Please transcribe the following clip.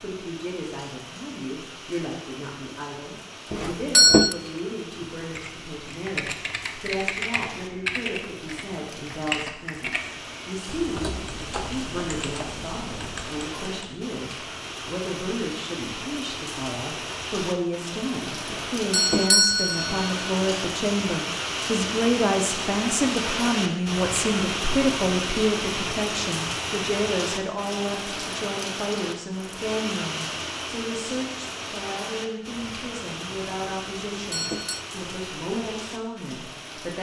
So if you did as I would tell you, your life would not be idle. And this is what you needed to burn with marriage. But after that, when you hear what he said in God's presence, you see, he's burners God's Father. And the question is, whether burners shouldn't punish the fire for what he has done. He is gasping upon the floor of the chamber, his great eyes fastened upon him in what seemed a pitiful appeal for protection. The jailers had all left to join the fighters and were killing them. They were searched for every in prison without opposition. It was Moses Solomon, but